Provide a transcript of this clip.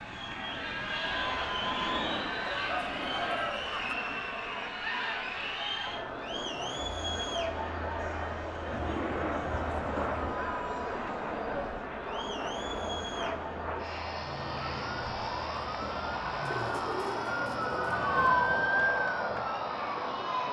(no speech)